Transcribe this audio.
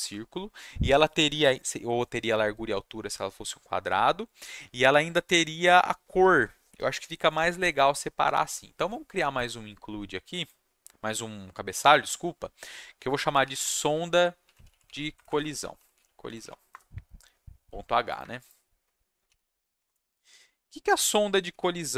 círculo, e ela teria a largura e altura se ela fosse um quadrado, e ela ainda teria a cor. Eu acho que fica mais legal separar assim. Então vamos criar mais um include aqui, mais um cabeçalho, desculpa, que eu vou chamar de sonda de colisão. Ponto H, né? O que é a sonda de colisão?